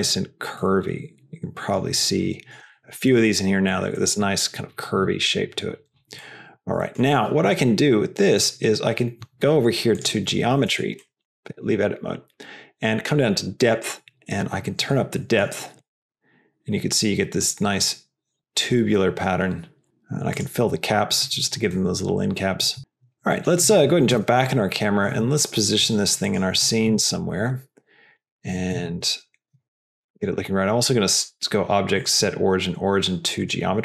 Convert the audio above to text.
nice and curvy. You can probably see a few of these in here now. They've got this nice kind of curvy shape to it. All right, now what I can do with this is I can go over here to geometry, leave edit mode, and come down to depth, and I can turn up the depth, and you can see you get this nice tubular pattern. And I can fill the caps just to give them those little end caps. All right, let's go ahead and jump back in our camera and let's position this thing in our scene somewhere and get it looking right. I'm also going to go object, set origin to geometry.